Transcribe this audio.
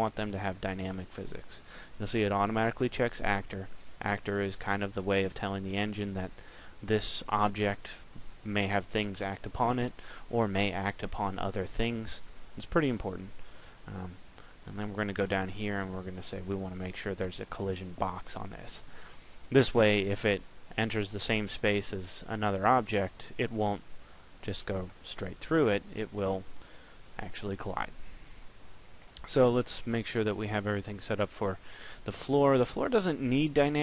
want them to have dynamic physics. You'll see it automatically checks actor. Actor is kind of the way of telling the engine that this object may have things act upon it or may act upon other things. It's pretty important. And then we're going to go down here and we're going to say we want to make sure there's a collision box on this. This way, if it enters the same space as another object, it won't just go straight through it, it will actually collide. So let's make sure that we have everything set up for the floor. The floor doesn't need dynamic